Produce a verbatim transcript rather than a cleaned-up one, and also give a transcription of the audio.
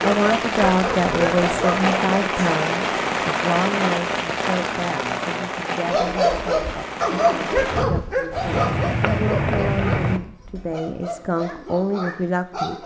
I want a dog that will weigh seventy-five pounds, with long legs and short back, so he can gather himself up. He will play to bay a skunk only with reluctance.